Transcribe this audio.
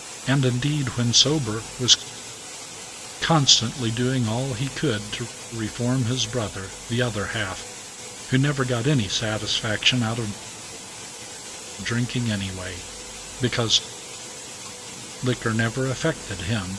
and indeed when sober was constantly doing all he could to reform his brother, the other half, who never got any satisfaction out of drinking anyway, because liquor never affected him.